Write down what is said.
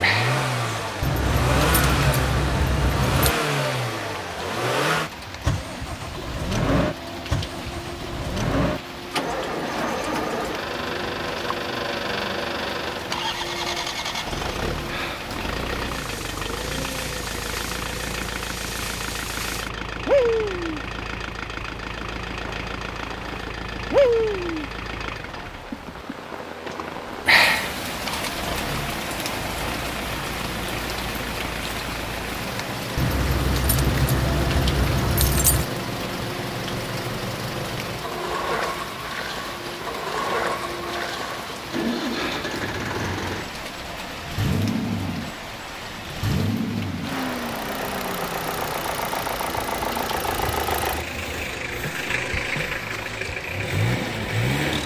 (no speech)